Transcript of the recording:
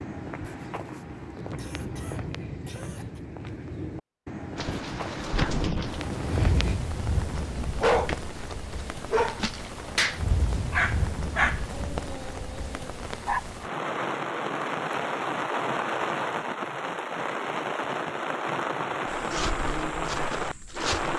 (no speech)